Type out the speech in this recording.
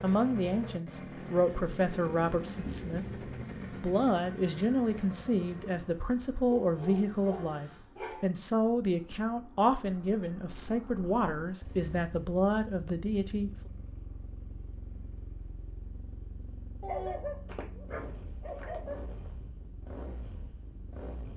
"Among the ancients," wrote Professor Robertson Smith, "blood is generally conceived as the principle or vehicle of life, and so the account often given of sacred waters is that the blood of the deity